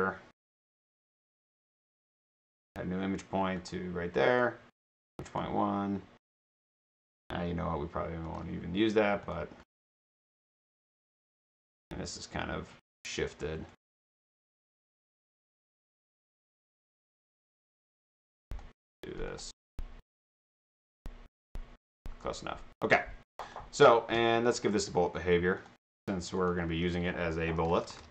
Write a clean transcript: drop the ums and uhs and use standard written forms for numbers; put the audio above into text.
Add a new image point to right there. Image point 1. You know what, we probably won't even use that, but this is kind of shifted. Do this. Close enough. Okay. So, and let's give this a bullet behavior since we're going to be using it as a bullet.